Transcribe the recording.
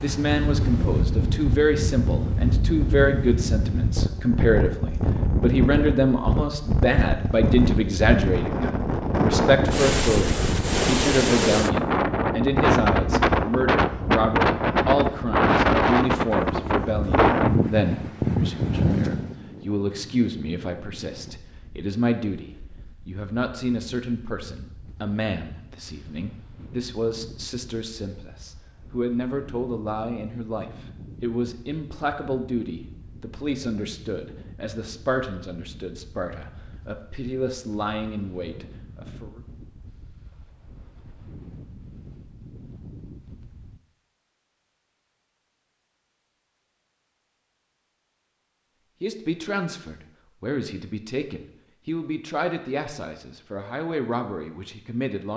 This man was composed of 2 very simple and 2 very good sentiments, comparatively, but he rendered them almost bad by dint of exaggerating them: respect for authority, hatred of rebellion, and in his eyes, murder, robbery, all crimes are only forms of rebellion. "Then," resumed Javert, "you will excuse me if I persist. It is my duty. You have not seen a certain person, a man, this evening?" This was Sister Simplice, who had never told a lie in her life. It was implacable duty. The police understood, as the Spartans understood Sparta, a pitiless lying in wait, a "He is to be transferred. Where is he to be taken? He will be tried at the assizes for a highway robbery which he committed long